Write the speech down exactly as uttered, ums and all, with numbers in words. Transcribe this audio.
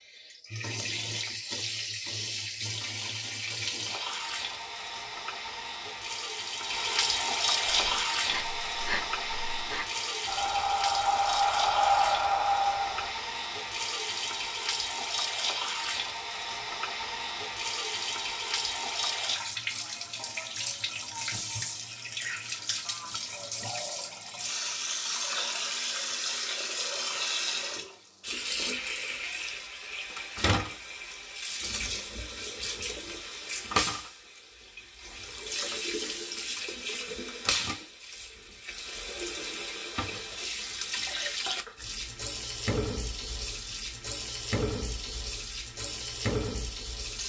(no speech)